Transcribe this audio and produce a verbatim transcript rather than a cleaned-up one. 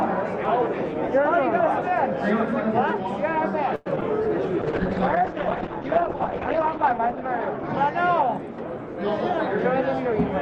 (no speech)